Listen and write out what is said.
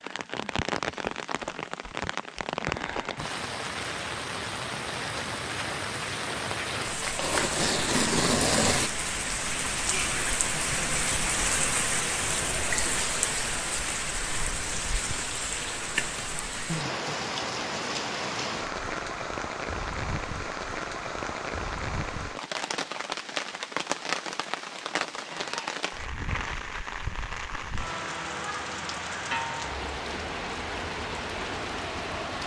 (no speech)